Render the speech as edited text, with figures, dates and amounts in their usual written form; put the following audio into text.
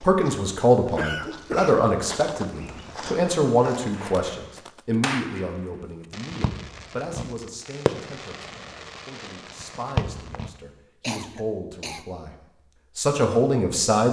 Perkins was called upon, rather unexpectedly, to answer one or two questions, immediately on the opening of the meeting, but as he was a standing temperance man and cordially despised the minister, he was bold to reply. Such a holding of sides